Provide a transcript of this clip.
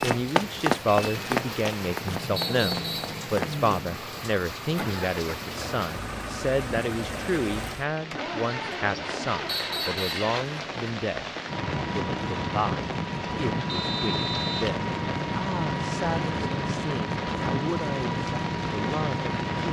When he reached his father, he began making himself known. But his father, never thinking that it was his son, said that it was true he had once had a son, but he had long been dead. When he came by, here was quick dead. Ah, sad as it seems, how would I accept the love of